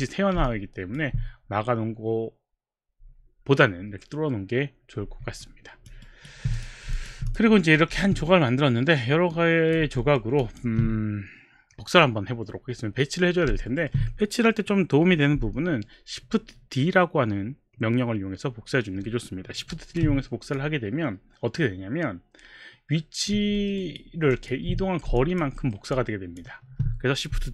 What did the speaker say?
새어나가기 때문에 막아놓은 거보다는 이렇게 뚫어놓은 게 좋을 것 같습니다. 그리고 이제 이렇게 한 조각을 만들었는데 여러 가지 조각으로 복사를 한번 해보도록 하겠습니다. 배치를 해줘야 될 텐데 배치를 할 때 좀 도움이 되는 부분은 Shift D라고 하는 명령을 이용해서 복사해 주는 게 좋습니다. Shift D를 이용해서 복사를 하게 되면 어떻게 되냐면 위치를 이렇게 이동한 거리만큼 복사가 되게 됩니다. 그래서 Shift